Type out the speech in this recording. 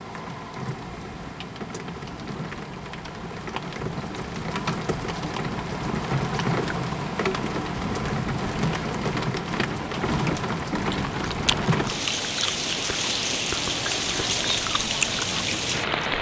(no speech)